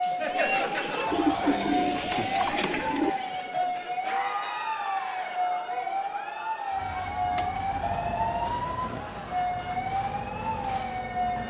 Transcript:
(no speech)